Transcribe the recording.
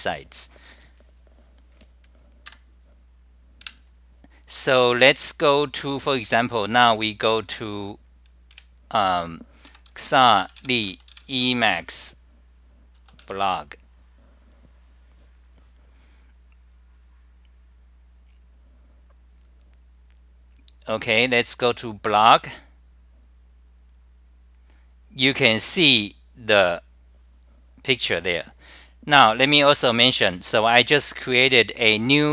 sides. So let's go to, for example, now we go to Xa-Li Emacs blog. Okay, let's go to blog. You can see the picture there. Now let me also mention, so I just created a new